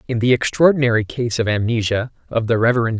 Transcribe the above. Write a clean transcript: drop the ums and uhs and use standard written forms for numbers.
In the extraordinary case of amnesia of the Reverend